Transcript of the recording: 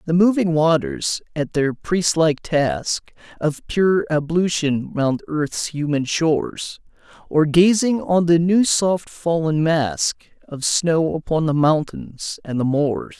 The moving waters, at their priest-like task of pure ablution round earth's human shores, or gazing on the new soft fallen mask of snow upon the mountains and the moors,